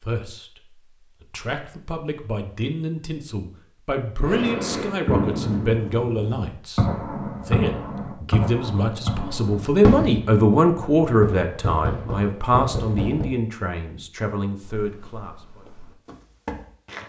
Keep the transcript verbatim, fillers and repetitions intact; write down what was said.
First, attract the public by din and tinsel, by brilliant skyrockets and Bengola lights. Then, give them as much as possible for their money. Over one quarter of that time, I have passed on the Indian trains travelling third class.